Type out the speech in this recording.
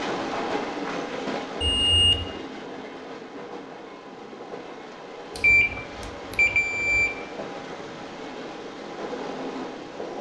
(no speech)